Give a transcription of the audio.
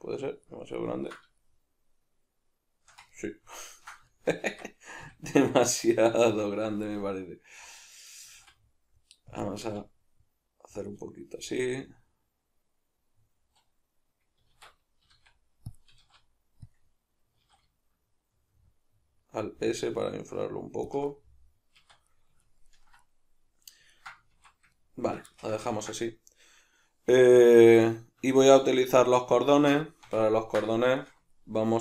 ¿Puede ser? ¿Demasiado grande? Sí. Demasiado grande me parece. Vamos a hacer un poquito así. Al S para inflarlo un poco. Vale, lo dejamos así. Y voy a utilizar los cordones. Para los cordones vamos